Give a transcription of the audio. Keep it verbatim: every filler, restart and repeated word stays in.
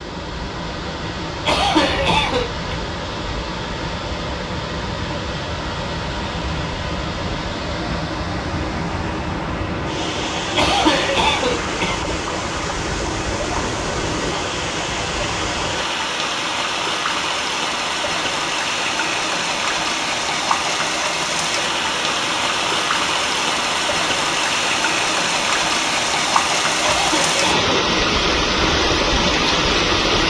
(no speech)